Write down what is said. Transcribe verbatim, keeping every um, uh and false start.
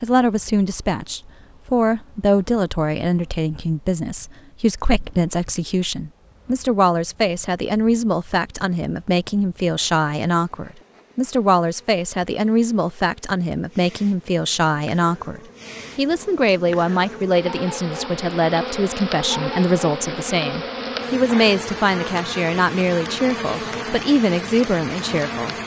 His letter was soon dispatched, for, though dilatory in undertaking business, he was quick in its execution. Mister Waller's face had the unreasonable effect on him of making him feel shy and awkward. Mister Waller's face had the unreasonable effect on him of making him feel shy and awkward. He listened gravely while Mike related the incidents which had led up to his confession and the results of the same. He was amazed to find the cashier not merely cheerful, but even exuberantly cheerful.